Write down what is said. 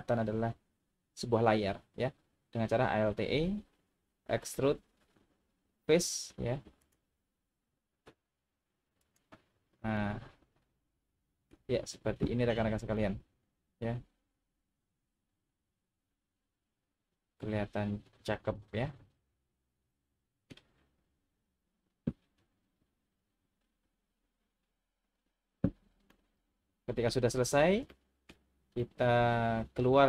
kelihatan adalah sebuah layar ya, dengan cara ALTE, extrude face ya. Nah, ya seperti ini rekan-rekan sekalian ya, kelihatan cakep ya. Ketika sudah selesai, kita keluar